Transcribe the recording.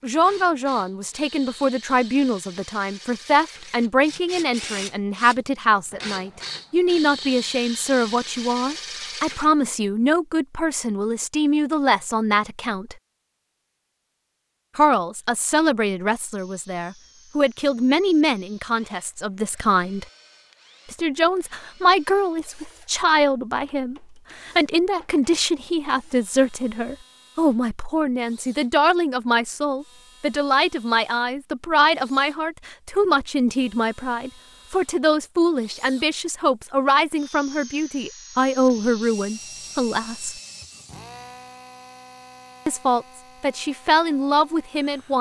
Jean Valjean was taken before the tribunals of the time for theft and breaking and entering an inhabited house at night. You need not be ashamed, sir, of what you are. I promise you, no good person will esteem you the less on that account. Charles, a celebrated wrestler, was there, who had killed many men in contests of this kind. Mr. Jones, my girl is with child by him, and in that condition he hath deserted her. Oh, my poor Nancy, the darling of my soul, the delight of my eyes, the pride of my heart, too much indeed my pride, for to those foolish, ambitious hopes arising from her beauty, I owe her ruin, alas. His faults, that she fell in love with him at once.